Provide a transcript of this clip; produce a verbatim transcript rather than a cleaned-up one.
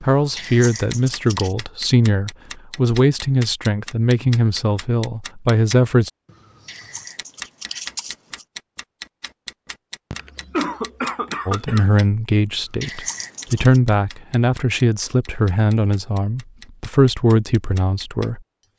Charles feared that Mister Gold, Senior, was wasting his strength and making himself ill by his efforts. In her engaged state. He turned back, and after she had slipped her hand on his arm, the first words he pronounced were,